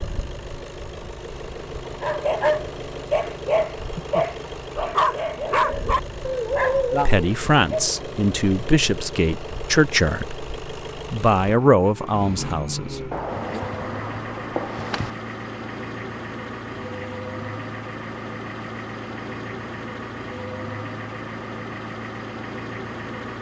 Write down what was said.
Petty France into Bishopsgate Churchyard by a row of almshouses.